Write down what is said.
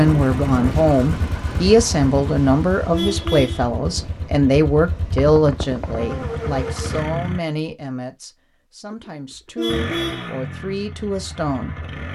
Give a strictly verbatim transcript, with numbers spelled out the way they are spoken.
When were gone home, he assembled a number of his playfellows, and they worked diligently, like so many emmets, sometimes two or three to a stone.